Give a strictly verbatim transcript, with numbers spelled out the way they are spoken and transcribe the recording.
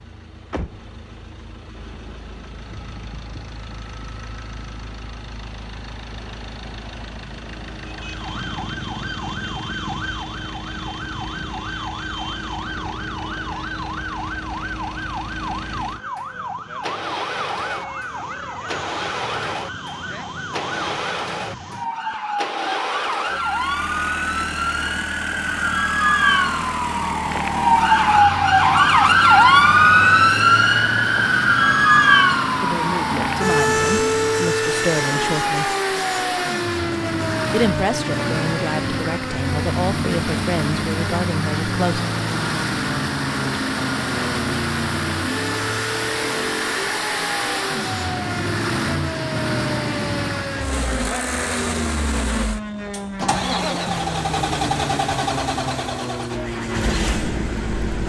It impressed her during the drive to the rectangle that all three of her friends were regarding her with closeness.